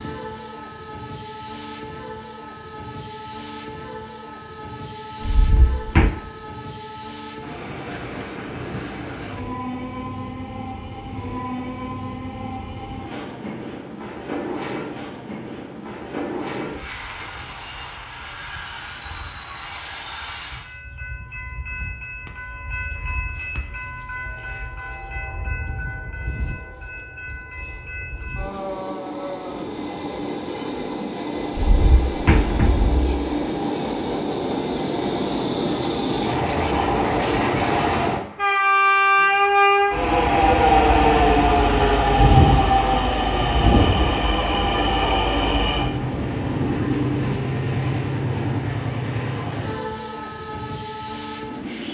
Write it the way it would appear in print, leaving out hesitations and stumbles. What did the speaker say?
(no speech)